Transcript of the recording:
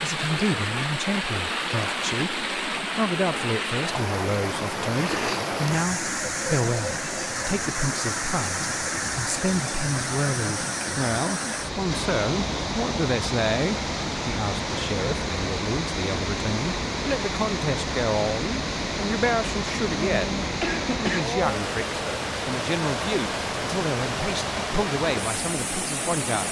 Is it indeed a new champion? Asked she, rather doubtfully at first in her low, soft tones. And now, farewell. Take the prince's part, and spend the pennies well. Well, concern, what do they say? He asked the sheriff, and as the other returned. Let the contest go on, and you bear some sugar yet. It is young, Fritzler, and a general view, until they were pulled away by some of the prince's bodyguards.